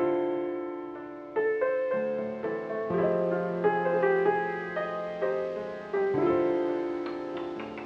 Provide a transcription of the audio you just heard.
(no speech)